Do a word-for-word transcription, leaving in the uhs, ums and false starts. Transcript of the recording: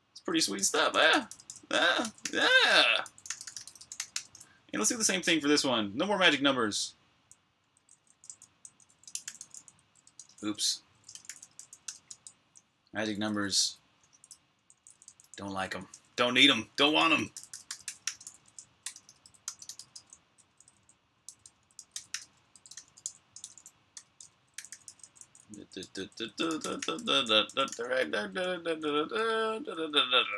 It's pretty sweet stuff. Ah, ah, yeah. And let's do the same thing for this one. No more magic numbers. Oops. Magic numbers. Don't like them. Don't need them. Don't want them.